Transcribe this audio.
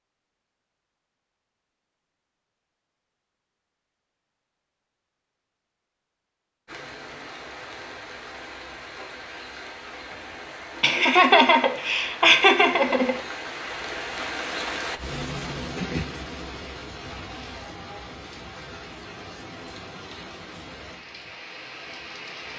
(no speech)